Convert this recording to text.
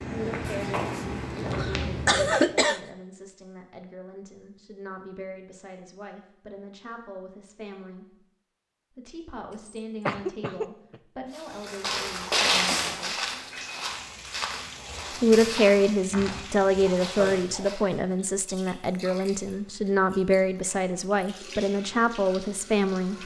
of insisting that Edgar Linton should not be buried beside his wife, but in the chapel with his family. The teapot was standing on the table, but no elders were. He would have carried his delegated authority to the point of insisting that Edgar Linton should not be buried beside his wife, but in the chapel with his family.